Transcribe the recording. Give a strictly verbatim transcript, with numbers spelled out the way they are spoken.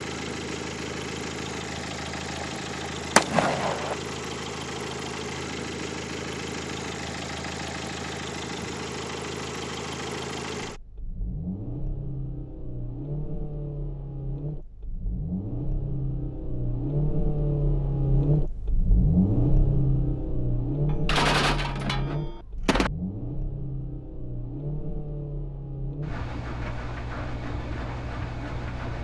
(no speech)